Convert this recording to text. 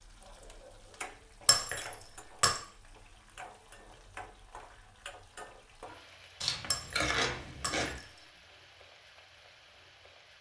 (no speech)